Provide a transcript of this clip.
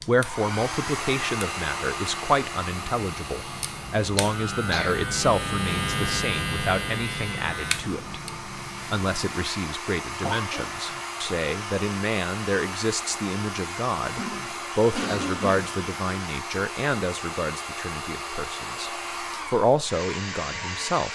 wherefore multiplication of matter is quite unintelligible, as long as the matter itself remains the same without anything added to it, unless it receives greater dimensions. Say that in man there exists the image of God, both as regards the divine nature and as regards the Trinity of persons. For also in God himself